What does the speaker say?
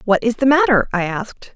"What is the matter?" I asked.